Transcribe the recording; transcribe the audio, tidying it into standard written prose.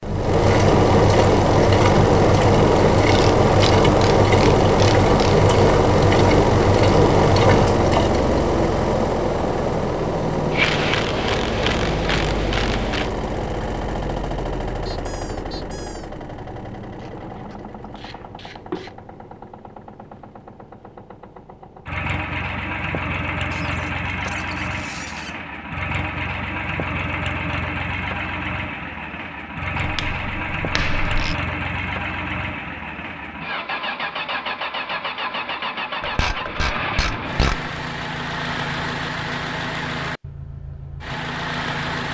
(no speech)